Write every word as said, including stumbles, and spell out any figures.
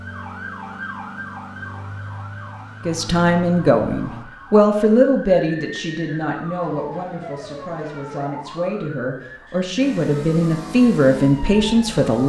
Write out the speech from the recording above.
His time in going. Well, for little Betty, that she did not know what wonderful surprise was on its way to her, or she would have been in a fever of impatience for the